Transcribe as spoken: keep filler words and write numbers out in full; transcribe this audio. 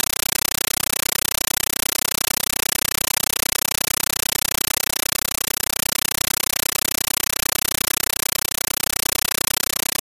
(no speech)